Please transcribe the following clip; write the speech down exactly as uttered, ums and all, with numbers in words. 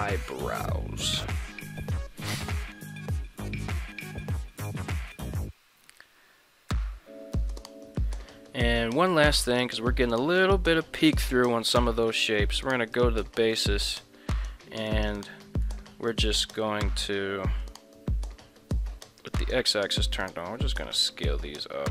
eyebrows. And one last thing, because we're getting a little bit of peek through on some of those shapes, we're going to go to the basis and we're just going to, with the x-axis turned on, we're just going to scale these up.